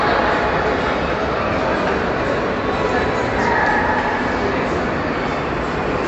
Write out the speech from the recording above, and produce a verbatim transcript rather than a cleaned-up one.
(no speech)